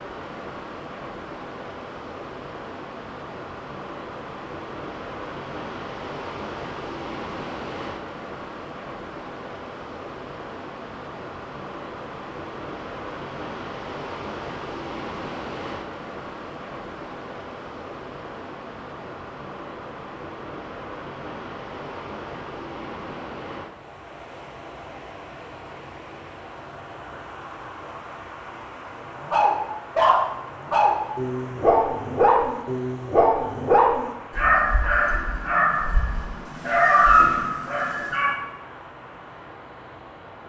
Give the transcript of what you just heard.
(no speech)